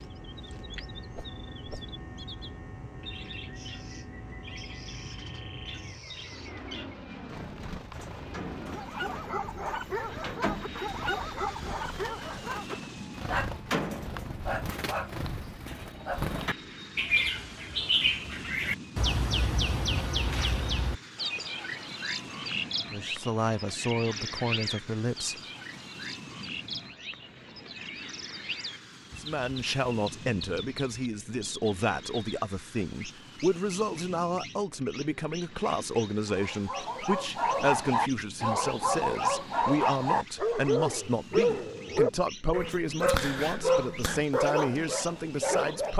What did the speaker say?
Saliva soiled the corners of her lips. This man shall not enter because he is this or that or the other thing would result in our ultimately becoming a class organization, which, as Confucius himself says, we are not and must not be. He can talk poetry as much as he wants, but at the same time he hears something besides poetry.